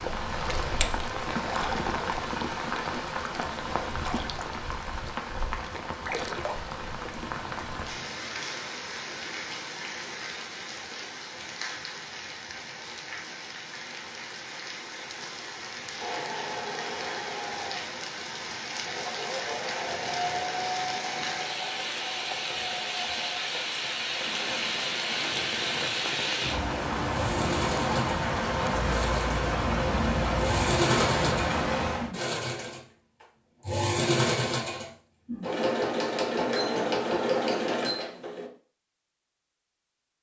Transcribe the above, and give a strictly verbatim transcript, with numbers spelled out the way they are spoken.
(no speech)